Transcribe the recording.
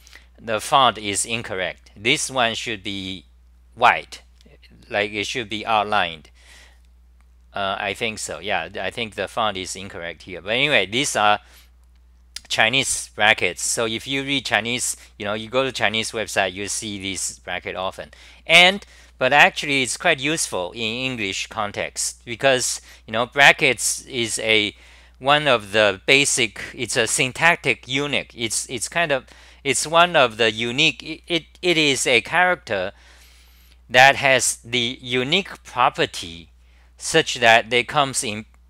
the font is incorrect. This one should be white, like it should be outlined. I think so. Yeah, I think the font is incorrect here. But anyway, these are Chinese brackets. So if you read Chinese, you go to Chinese website, you see this bracket often. But actually, it's quite useful in English context because brackets is one of the basic. It's a syntactic unit. It's one of the unique. It is a character that has the unique property such that it comes in